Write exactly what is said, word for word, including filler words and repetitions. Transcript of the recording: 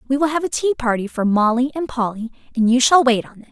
We will have a tea party for Molly and Polly, and you shall wait on it.